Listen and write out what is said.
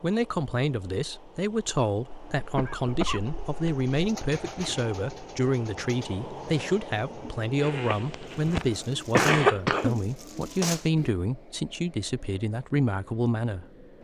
When they complained of this, they were told that on condition of their remaining perfectly sober during the treaty, they should have plenty of rum when the business was over. Tell me what you have been doing since you disappeared in that remarkable manner.